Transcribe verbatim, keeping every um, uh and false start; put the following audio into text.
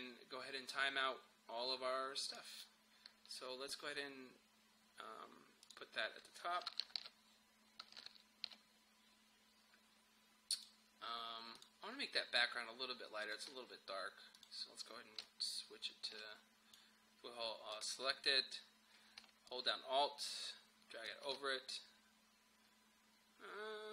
and go ahead and time out all of our stuff. So let's go ahead and um, put that at the top. Um, I want to make that background a little bit lighter. It's a little bit dark. So let's go ahead and switch it to, we'll uh, select it, hold down Alt, drag it over it. Uh,